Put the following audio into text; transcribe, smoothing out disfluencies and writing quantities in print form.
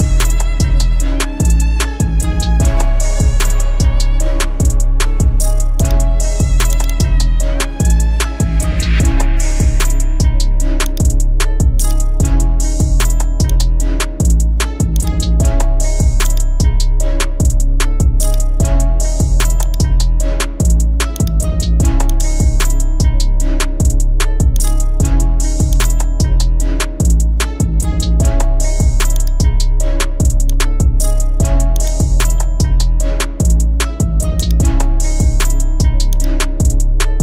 (no speech)